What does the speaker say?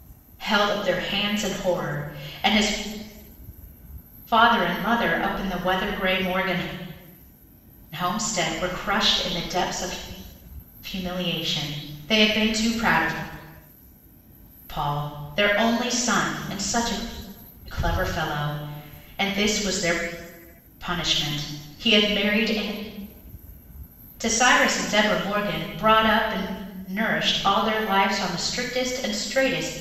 held up their hands in horror, and his father and mother up in the weather-gray Morgan homestead were crushed in the depths of humiliation. They had been too proud of Paul, their only son, and such a clever fellow, and this was their punishment. He had married into Cyrus and Deborah Morgan, brought up and nourished all their lives on the strictest and straightest